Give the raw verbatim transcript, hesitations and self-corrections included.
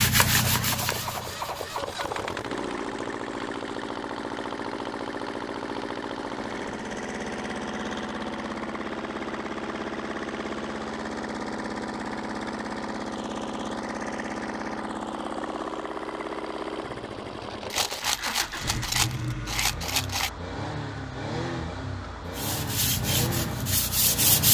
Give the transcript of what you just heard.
(no speech)